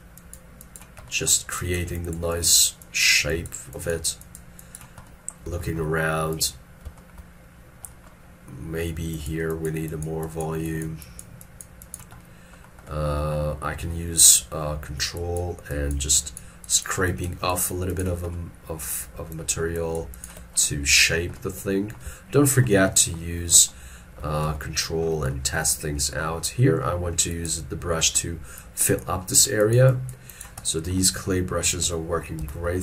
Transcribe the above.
just creating the nice shape of it, looking around. Maybe here we need a more volume. I can use control and just scraping off a little bit of a material to shape the thing. Don't forget to use control and test things out. Here I want to use the brush to fill up this area. So these clay brushes are working great